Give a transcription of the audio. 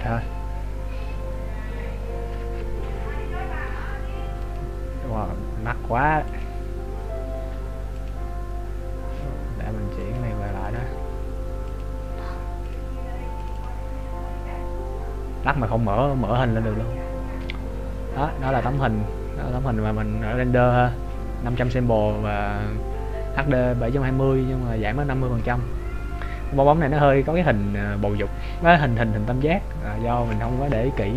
hả? Wow, mắc quá. Để mình chuyển này về lại đó. Lắc mà không mở hình lên được luôn. Đó là tấm hình, mà mình render ha, 500 sample và HD 720 nhưng mà giảm đến 50%. Bong bóng này nó hơi có cái hình bầu dục, nó hình tam giác, do mình không có để ý kỹ.